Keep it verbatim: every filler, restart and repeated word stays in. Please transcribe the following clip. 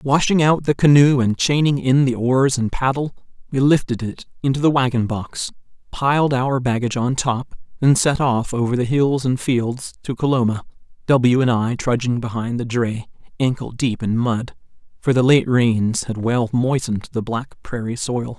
Washing out the canoe and chaining in the oars and paddle, we lifted it into the wagon box, piled our baggage on top, and set off over the hills and fields to Coloma, W and I trudging behind the dray, ankle-deep in mud, for the late rains had well moistened the black prairie soil.